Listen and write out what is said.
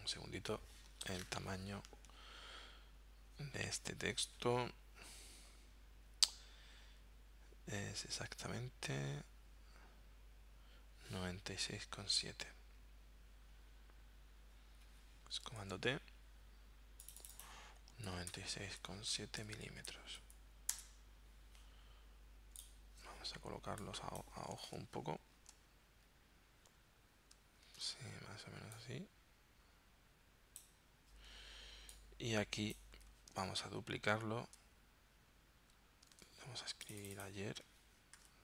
un segundito, el tamaño de este texto es exactamente 96,7. Pues comando T, 96,7 milímetros. Vamos a colocarlos a ojo un poco. Sí, más o menos así. Y aquí vamos a duplicarlo. Vamos a escribir ayer.